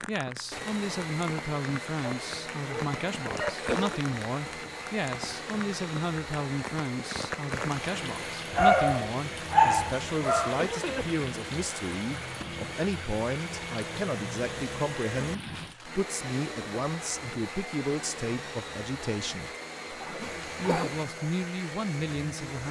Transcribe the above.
Yes, only 700,000 francs out of my cash box. Nothing more. Yes, only 700,000 francs out of my cash box. Nothing more. Especially the slightest appearance of mystery, at any point I cannot exactly comprehend, puts me at once into a pitiable state of agitation. You have lost nearly 1,700,000